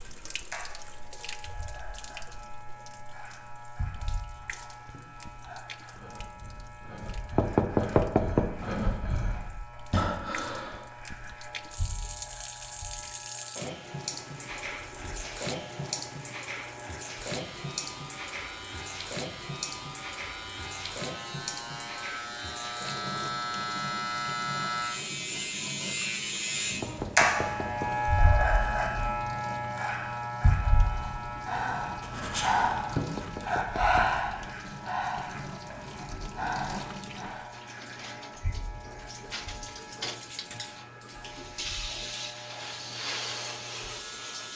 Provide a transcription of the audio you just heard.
(no speech)